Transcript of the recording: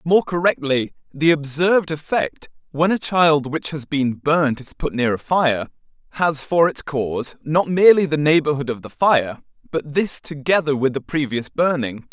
More correctly, the observed effect when a child which has been burnt is put near a fire has for its cause not merely the neighbourhood of the fire, but this together with the previous burning,